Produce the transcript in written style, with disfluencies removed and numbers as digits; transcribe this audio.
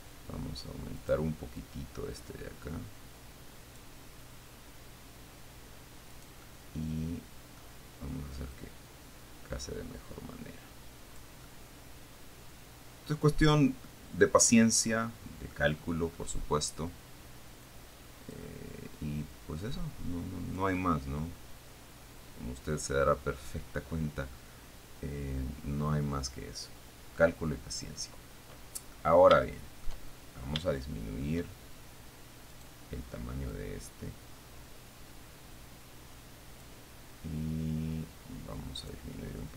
Vamos a aumentar un poquitito este de acá. Y vamos a hacer que case de mejor manera. Esto es cuestión de paciencia, de cálculo, por supuesto. Y pues eso, no hay más, ¿no? Como usted se dará perfecta cuenta, no hay más que eso. Cálculo y paciencia. Ahora bien, vamos a disminuir el tamaño de este. Y vamos a disminuir un